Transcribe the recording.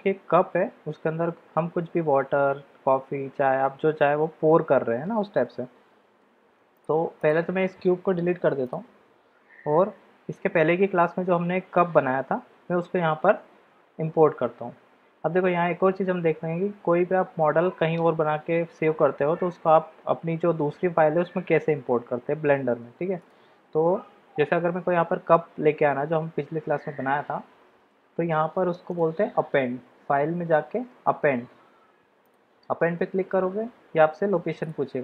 एक कप है, उसके अंदर हम कुछ भी वाटर, कॉफ़ी, चाय, आप जो चाहे वो पोर कर रहे हैं ना उस टाइप से। तो पहले तो मैं इस क्यूब को डिलीट कर देता हूँ, और इसके पहले की क्लास में जो हमने एक कप बनाया था मैं उसको यहाँ पर इंपोर्ट करता हूँ। अब देखो यहाँ एक और चीज़ हम देख लेंगे कि कोई भी आप मॉडल कहीं और बना के सेव करते हो तो उसको आप अपनी जो दूसरी फाइल है उसमें कैसे इंपोर्ट करते हैं ब्लेंडर में, ठीक है। तो जैसे अगर मैं कोई यहाँ पर कप लेके आना जो हम पिछले क्लास में बनाया था, तो यहाँ पर उसको बोलते हैं अपेंड। फाइल में जाके अपेंड पे क्लिक करोगे, ये आपसे लोकेशन पूछेगा।